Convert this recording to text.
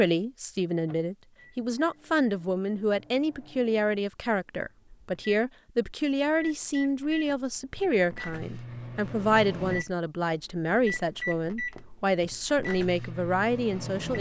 Really, Stephen admitted, he was not fond of women who had any peculiarity of character, but here the peculiarity seemed really of a superior kind, and provided one is not obliged to marry such women, why they certainly make a variety in social